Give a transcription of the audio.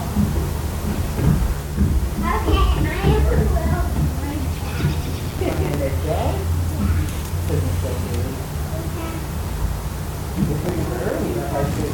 (no speech)